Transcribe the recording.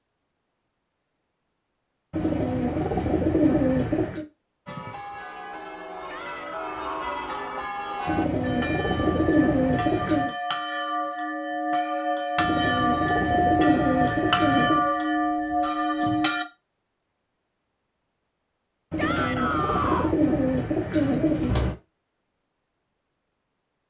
(no speech)